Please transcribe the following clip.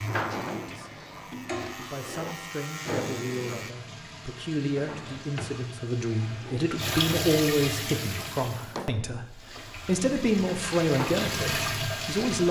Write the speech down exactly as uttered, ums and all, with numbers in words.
by some strange reverie or other, peculiar to the incidents of a dream, it had been always hidden from her. Instead of being more frail and delicate, she's always